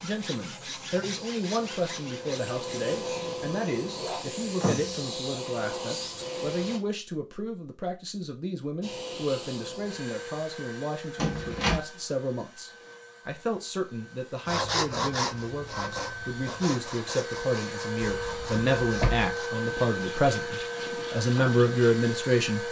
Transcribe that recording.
Gentlemen, there is only one question before the House today, and that is, if you look at it from a political aspect, whether you wish to approve of the practices of these women who have been disgracing their cause here in Washington for the past several months. I felt certain that the high-spirited women in the workhouse would refuse to accept the pardon as a mere benevolent act on the part of the President. As a member of your administration,